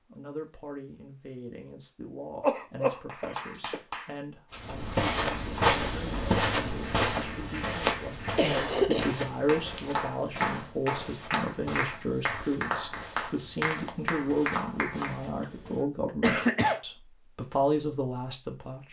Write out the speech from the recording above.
Another party inveighed against the law and its professors, and on the desirous of abolishing the whole system of English jurisprudence, which seemed interwoven with the monarchical government, the follies of the last debauch